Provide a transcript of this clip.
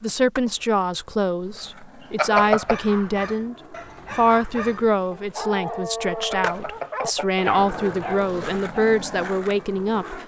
The serpent's jaws closed, its eyes became deadened. Far through the grove its length was stretched out. This ran all through the grove, and the birds that were wakening up